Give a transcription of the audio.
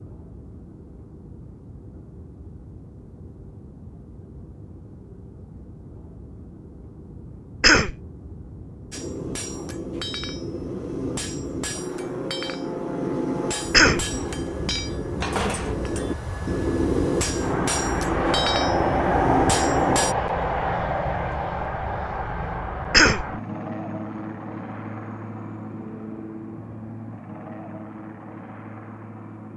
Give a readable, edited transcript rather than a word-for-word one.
(no speech)